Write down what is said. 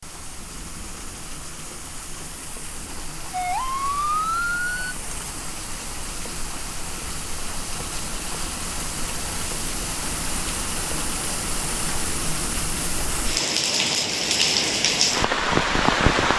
(no speech)